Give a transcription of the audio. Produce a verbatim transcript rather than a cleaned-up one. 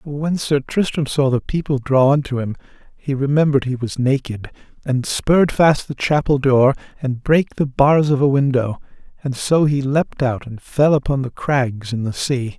When Sir Tristram saw the people draw unto him, he remembered he was naked, and spurred fast the chapel door, and brake the bars of a window, and so he leapt out, and fell upon the crags in the sea.